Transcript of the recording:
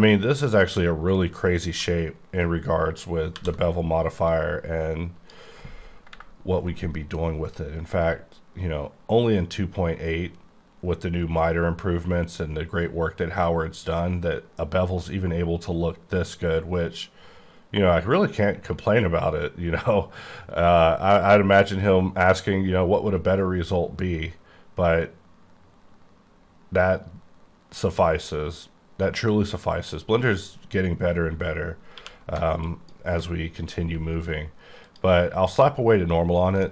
I mean, this is actually a really crazy shape in regards with the bevel modifier and what we can be doing with it. In fact, you know, only in 2.8 with the new miter improvements and the great work that Howard's done, that a bevel's even able to look this good, which, you know, I really can't complain about it. You know, I'd imagine him asking, you know, what would a better result be, but that suffices. That truly suffices. Blender's getting better and better as we continue moving. But I'll slap a weighted normal on it